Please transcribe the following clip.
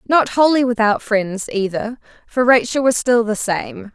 Not wholly without friends either, for Rachel was still the same.